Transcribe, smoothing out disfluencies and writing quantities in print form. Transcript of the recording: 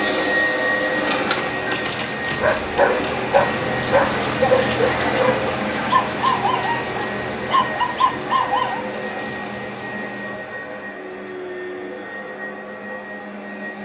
(no speech)